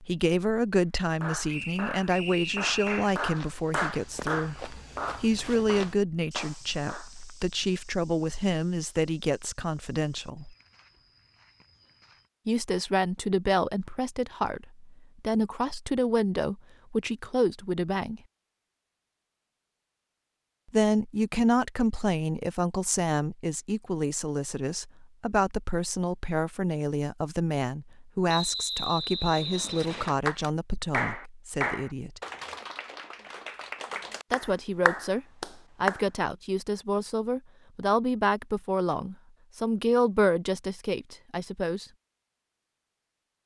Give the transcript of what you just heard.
He gave her a good time this evening, and I wager she'll like him before he gets through. He's really a good-natured chap. The chief trouble with him is that he gets confidential." Eustace ran to the bell and pressed it hard, then across to the window, which he closed with a bang. "Then you cannot complain if Uncle Sam is equally solicitous about the personal paraphernalia of the man who asks to occupy his little cottage on the Potomac," said the idiot. "That's what he wrote, sir. I've got out, Eustace Borlsover, but I'll be back before long. Some gale bird just escaped, I suppose."